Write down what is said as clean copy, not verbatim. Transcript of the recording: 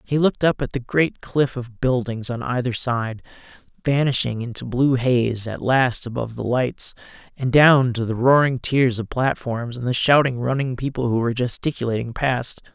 He looked up at the great cliff of buildings on either side, vanishing into blue haze at last above the lights, and down to the roaring tiers of platforms and the shouting running people who were gesticulating past.